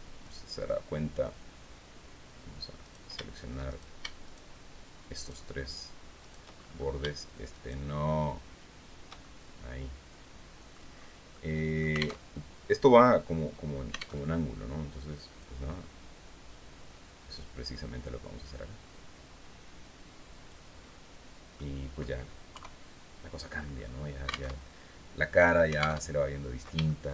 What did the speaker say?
se dará cuenta, vamos a seleccionar estos 3 bordes, no, ahí. Esto va como un ángulo, ¿no? Entonces, pues nada, eso es precisamente lo que vamos a hacer acá. Y pues ya la cosa cambia, ¿no? Ya la cara ya se le va viendo distinta.